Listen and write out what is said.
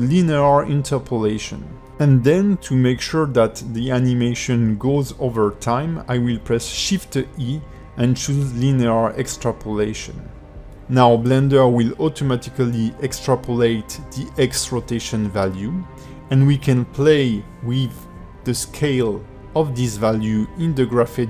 linear interpolation. And then to make sure that the animation goes over time, I will press Shift E and choose linear extrapolation. Now Blender will automatically extrapolate the X rotation value, and we can play with the scale of this value in the graph